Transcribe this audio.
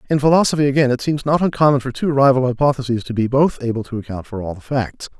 In philosophy, again, it seems not uncommon for two rival hypotheses to be both able to account for all the facts.